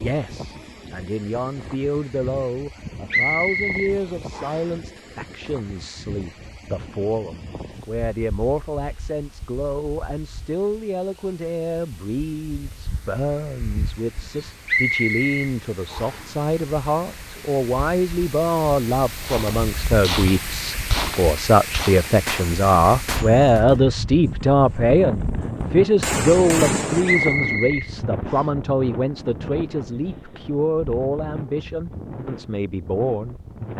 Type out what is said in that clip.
Yes, and in yon field below 1,000 years of silenced factions sleep. The Forum, where the immortal accents glow, and still the eloquent air breathes, burns with Did she lean to the soft side of the heart, or wisely bar love from amongst her griefs? For such the affections are, where the steep Tarpeian, fittest goal of Threesam's race, the promontory whence the traitors leap, cured all ambition, whence may be born.